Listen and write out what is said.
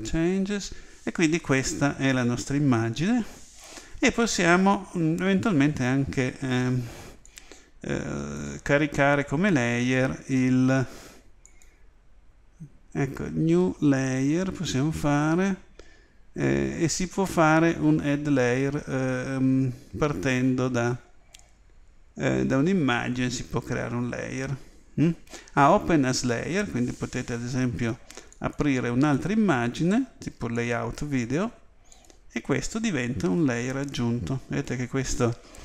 changes, e quindi questa è la nostra immagine, e possiamo eventualmente anche caricare come layer il new layer, possiamo fare, e si può fare un add layer partendo da un'immagine, si può creare un layer. Open as layer, quindi potete ad esempio aprire un'altra immagine tipo layout video, e questo diventa un layer aggiunto. Vedete che questo